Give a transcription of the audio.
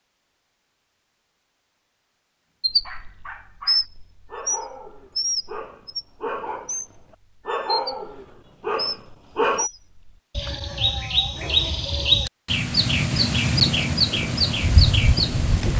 (no speech)